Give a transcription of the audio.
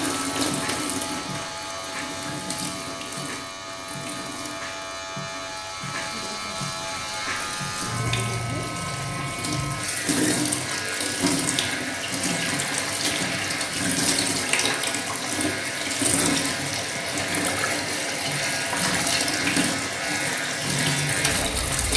(no speech)